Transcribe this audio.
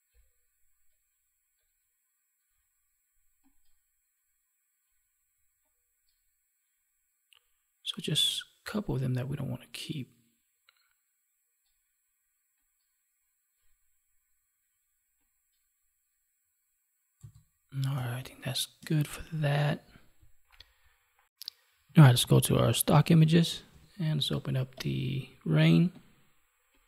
So just a couple of them that we don't want to keep. All right, I think that's good for that. All right, let's go to our stock images and let's open up the rain.